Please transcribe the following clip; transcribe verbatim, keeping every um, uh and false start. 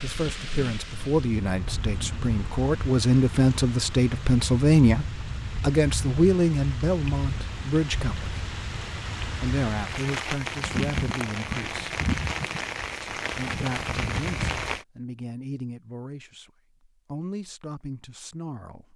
His first appearance before the United States Supreme Court was in defense of the state of Pennsylvania against the Wheeling and Belmont Bridge Company, and thereafter his practice rapidly increased. He went back to the insect and began eating it voraciously, only stopping to snarl